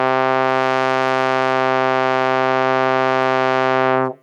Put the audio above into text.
(no speech)